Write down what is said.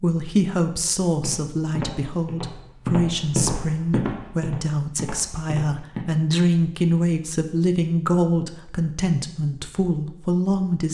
Will he hope's source of light behold, Parisian spring, where doubts expire, and drink in waves of living gold contentment full for long desire?